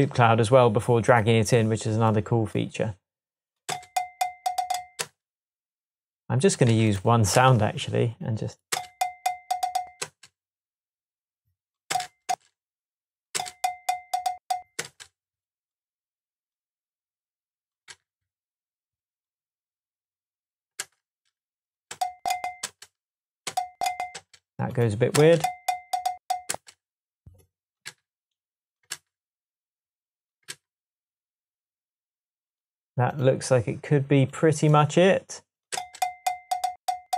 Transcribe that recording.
loop cloud as well before dragging it in, which is another cool feature. I'm just going to use one sound actually and just... That goes a bit weird. That looks like it could be pretty much it.